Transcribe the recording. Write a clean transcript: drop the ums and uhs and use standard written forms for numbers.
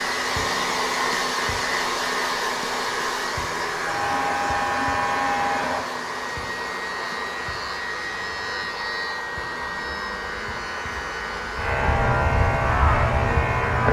(no speech)